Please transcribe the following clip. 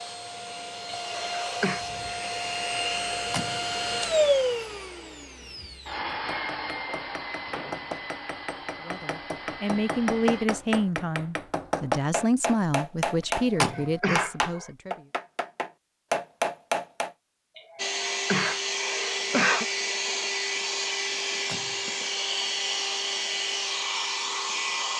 And making believe it is haying time. The dazzling smile with which Peter greeted this supposed tribute.